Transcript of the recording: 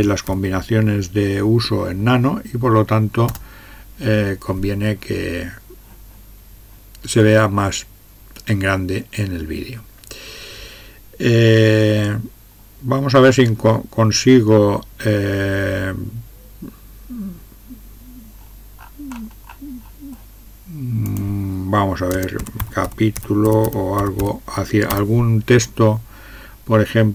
las combinaciones de uso en nano y por lo tanto conviene que se vea más en grande en el vídeo. Vamos a ver si consigo vamos a ver capítulo o algo, hacia algún texto, por ejemplo.